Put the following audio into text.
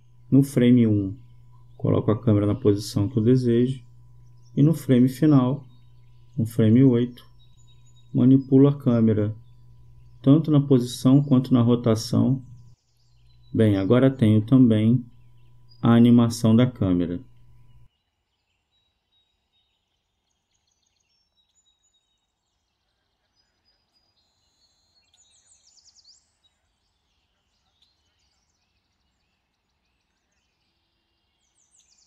No frame 1, coloco a câmera na posição que eu desejo. E no frame final, no frame 8, manipulo a câmera tanto na posição quanto na rotação. Bem, agora tenho também a animação da câmera.